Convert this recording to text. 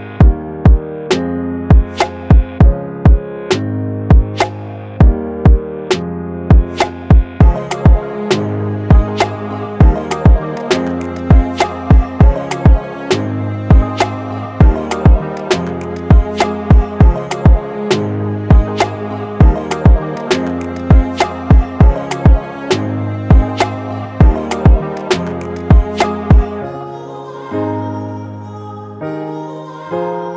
(no speech)